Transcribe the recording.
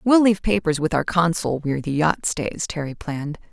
"We'll leave papers with our consul where the yacht stays," Terry planned.